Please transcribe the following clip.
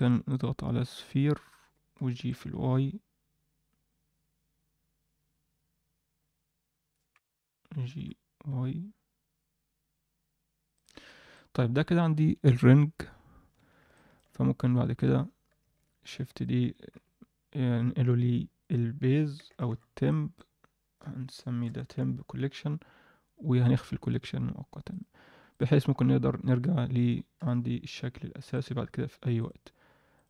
نضغط على سفير وجي في الواي، جي واي. طيب ده كده عندي الرنج، فممكن بعد كده شيفت دي ننقله لي البيز او التمب، هنسمي ده تمب كوليكشن، وهنخفي الكوليكشن مؤقتا بحيث ممكن نقدر نرجع عندي الشكل الاساسي بعد كده في اي وقت.